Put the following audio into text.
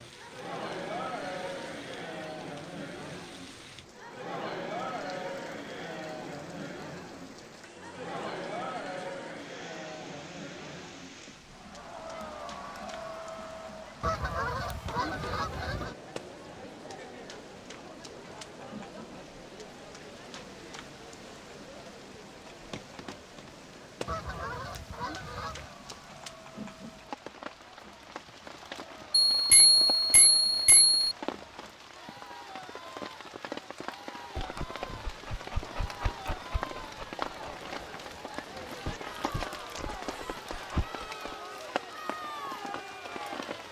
(no speech)